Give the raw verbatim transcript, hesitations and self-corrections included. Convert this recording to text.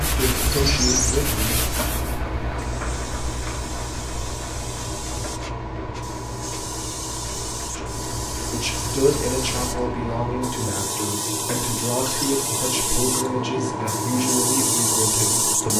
associated with me. Which stood in a chapel belonging to masters, and to draw to it such pilgrimages as usually frequented the